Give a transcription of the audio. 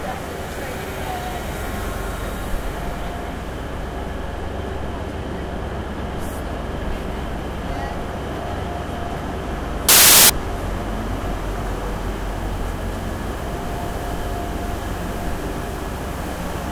(no speech)